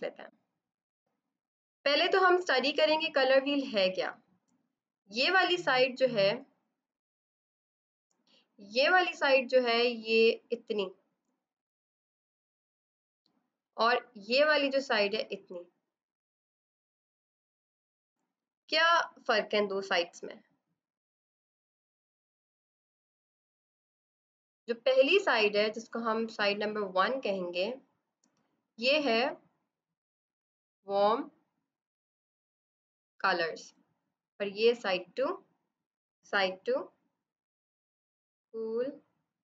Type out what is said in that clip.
लेते हैं। पहले तो हम स्टडी करेंगे कलर व्हील है क्या। ये वाली साइड जो है ये इतनी, और ये वाली जो साइड है इतनी। क्या फर्क है दो साइड्स में? जो पहली साइड है जिसको हम साइड नंबर 1 कहेंगे, ये है वार्म कलर्स, और ये साइड 2 कूल